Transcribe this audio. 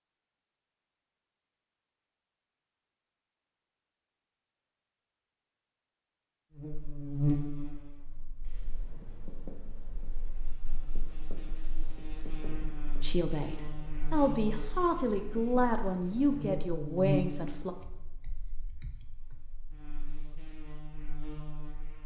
She obeyed. I'll be heartily glad when you get your wings and fly.